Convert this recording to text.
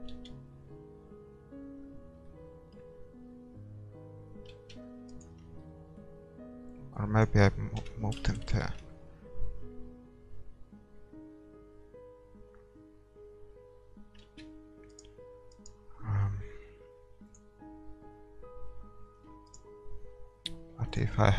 Or maybe I moved him to... What if I